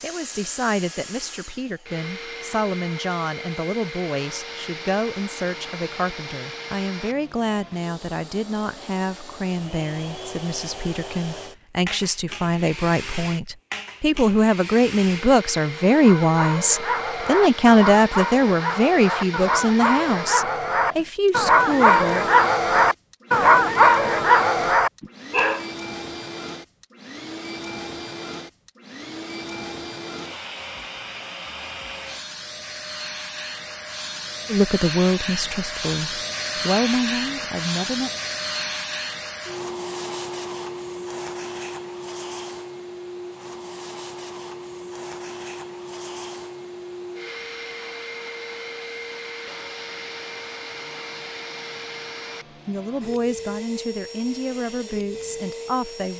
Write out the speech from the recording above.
It was decided that Mr. Peterkin, Solomon John, and the little boys should go in search of a carpenter. "I am very glad now that I did not have Cranberry," said Mrs. Peterkin, anxious to find a bright point. "People who have a great many books are very wise." Then they counted up that there were very few books in the house. A few school books. Look at the world mistrustfully. Well, my lord, I've never met... The little boys got into their India rubber boots, and off they